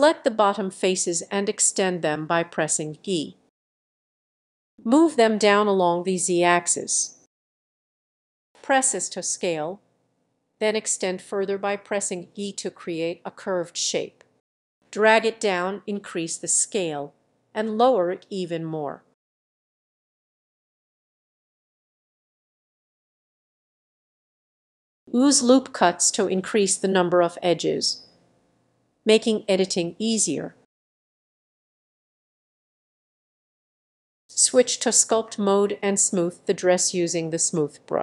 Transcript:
Select the bottom faces and extend them by pressing E. Move them down along the Z-axis. Press S to scale, then extend further by pressing E to create a curved shape. Drag it down, increase the scale, and lower it even more. Use loop cuts to increase the number of edges, making editing easier. Switch to Sculpt mode and smooth the dress using the smooth brush.